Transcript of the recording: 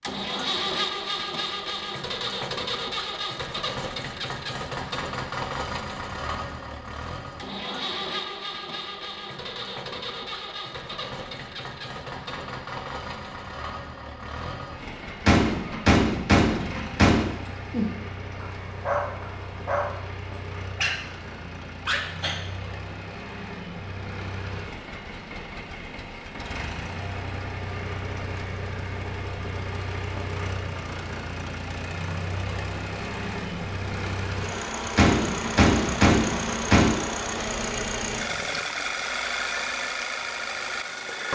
(no speech)